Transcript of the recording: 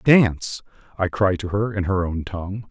"Dance!" I cry to her in her own tongue.